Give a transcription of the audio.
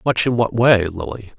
Much in what way, Lily?